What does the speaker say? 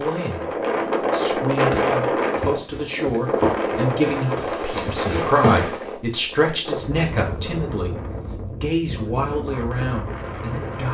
land, swam close to the shore, and giving a piercing cry, it stretched its neck up timidly, gazed wildly around, and then died.